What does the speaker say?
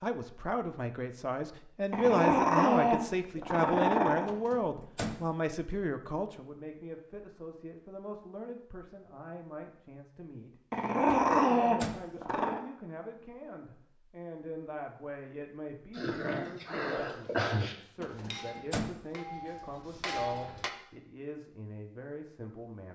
I was proud of my great size, and realized that now I could safely travel anywhere in the world, while my superior culture would make me a fit associate for the most learned person I might chance to meet. If you don't have time to study it, you can have it canned. And in that way, it might be that your superiority is certain that if the thing can be accomplished at all, it is in a very simple manner.